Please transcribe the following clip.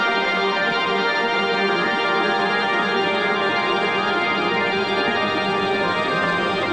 (no speech)